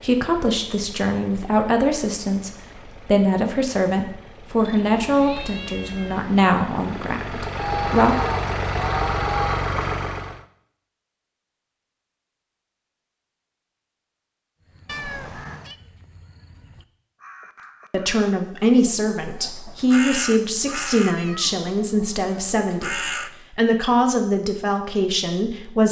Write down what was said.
She accomplished this journey without other assistance than that of her servant, for her natural protectors were not now on the ground. Well, the turn of any servant, he received 69 shillings instead of 70, and the cause of the defalcation was